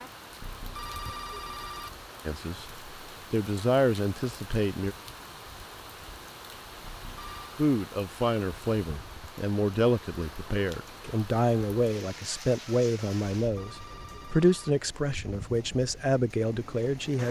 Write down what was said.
Their desires anticipate food of finer flavor and more delicately prepared. And dying away like a spent wave on my nose, produced an expression of which Miss Abigail declared she had